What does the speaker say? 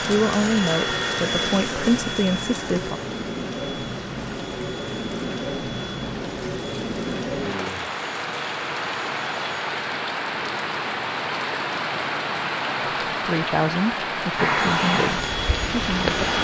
We will only note that the point principally insisted on $3,000 to $1,500. 200.